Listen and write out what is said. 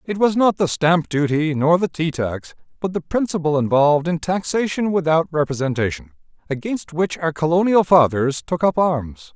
It was not the stamp duty nor the tea tax, but the principle involved in taxation without representation, against which our colonial fathers took up arms.